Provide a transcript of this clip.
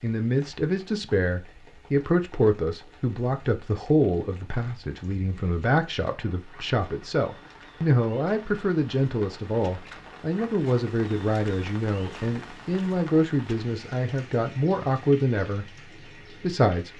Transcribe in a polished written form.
In the midst of his despair, he approached Porthos, who blocked up the whole of the passage leading from the back shop to the shop itself. "No, I prefer the gentlest of all. I never was a very good rider, as you know, and in my grocery business I have got more awkward than ever. Besides,